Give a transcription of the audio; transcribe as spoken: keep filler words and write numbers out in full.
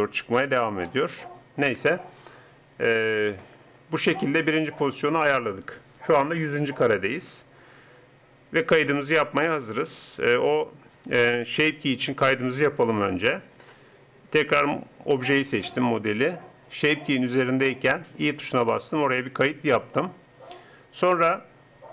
çıkmaya devam ediyor. Neyse. Ee, bu şekilde birinci pozisyonu ayarladık. Şu anda yüzüncü karedeyiz. Ve kaydımızı yapmaya hazırız. Ee, o e, Shape Key için kaydımızı yapalım önce. Tekrar objeyi seçtim, modeli. Shape Key'in üzerindeyken i tuşuna bastım. Oraya bir kayıt yaptım. Sonra